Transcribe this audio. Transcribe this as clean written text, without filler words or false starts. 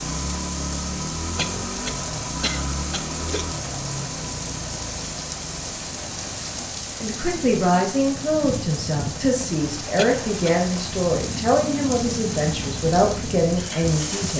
And quickly rising, clothed himself to cease, Eric began his story, telling him of his adventures without forgetting any detail.